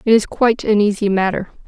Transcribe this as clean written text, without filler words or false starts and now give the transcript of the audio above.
It is quite an easy matter.